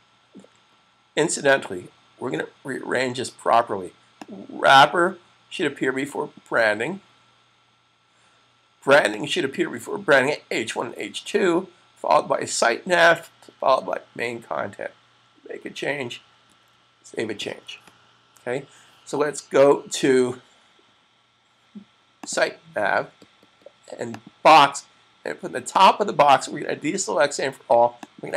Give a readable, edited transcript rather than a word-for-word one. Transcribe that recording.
Incidentally, we're going to rearrange this properly. Wrapper should appear before branding. Branding should appear before branding at H1 and H2, followed by site nav, followed by main content. Make a change, save a change. Okay, so let's go to site nav and box, and put in the top of the box, we're going to deselect same for all.